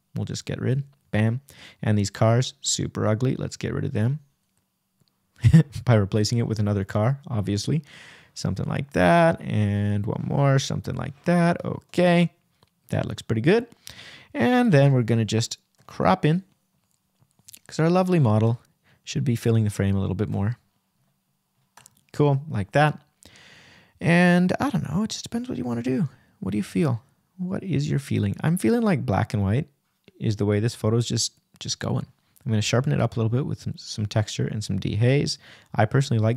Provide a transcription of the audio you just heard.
We'll just get rid. Bam. And these cars, super ugly. Let's get rid of them by replacing it with another car, obviously. Something like that. And one more, something like that. Okay. That looks pretty good. And then we're going to just crop in because our lovely model should be filling the frame a little bit more. Cool, like that. And I don't know, it just depends what you want to do. What do you feel? What is your feeling? I'm feeling like black and white is the way this photo is just going. I'm going to sharpen it up a little bit with some texture and some dehaze. I personally like